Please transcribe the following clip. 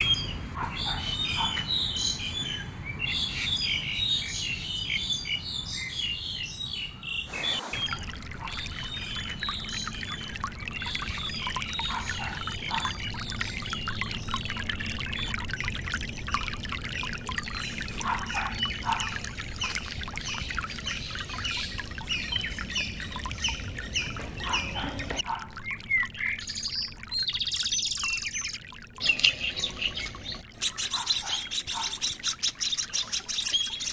(no speech)